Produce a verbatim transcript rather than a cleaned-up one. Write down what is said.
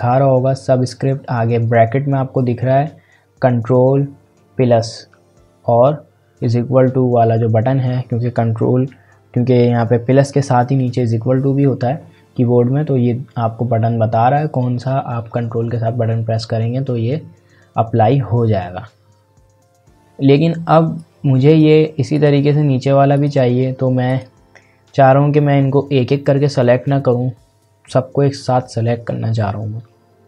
था रहा होगा सबस्क्रिप्ट, आगे ब्रैकेट में आपको दिख रहा है कंट्रोल प्लस और इज इक्वल टू वाला जो बटन है, क्योंकि कंट्रोल क्योंकि यहाँ पे प्लस के साथ ही नीचे इज इक्वल टू भी होता है कीबोर्ड में, तो ये आपको बटन बता रहा है कौन सा आप कंट्रोल के साथ बटन प्रेस करेंगे तो ये अप्लाई हो जाएगा। लेकिन अब मुझे ये इसी तरीके से नीचे वाला भी चाहिए, तो मैं चाह रहा हूँ कि मैं इनको एक एक करके सेलेक्ट ना करूँ, सबको एक साथ सेलेक्ट करना चाह रहा हूँ मैं।